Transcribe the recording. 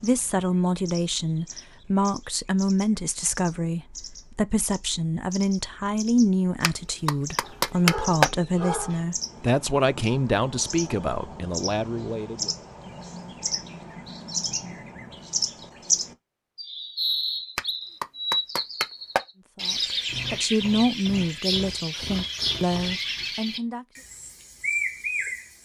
This subtle modulation marked a momentous discovery, the perception of an entirely new attitude on the part of her listener. That's what I came down to speak about in a lad-related way. That she had not moved a little faint blow and conducted.